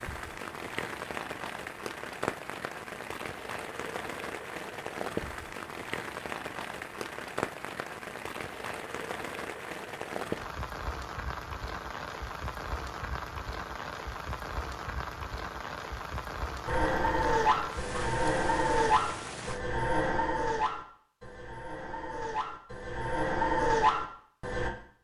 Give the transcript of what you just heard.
(no speech)